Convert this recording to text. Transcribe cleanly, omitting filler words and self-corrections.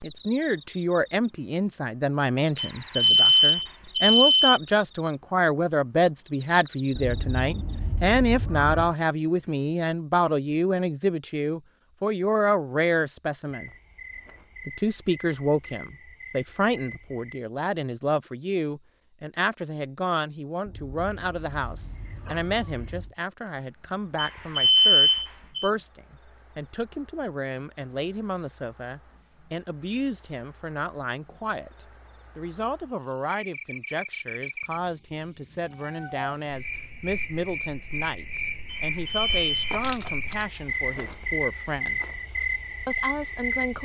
"It's nearer to your empty inside than my mansion," said the doctor, "and we'll stop just to inquire whether a bed's to be had for you there tonight, and if not, I'll have you with me, and bottle you, and exhibit you, for you're a rare specimen." The two speakers woke him. They frightened the poor dear lad in his love for you, and after they had gone he wanted to run out of the house, and I met him just after I had come back from my search, bursting, and took him to my room and laid him on the sofa, and abused him for not lying quiet. The result of a variety of conjectures caused him to set Vernon down as Miss Middleton's knight, and he felt a strong compassion for his poor friend. Of Alice and Glencore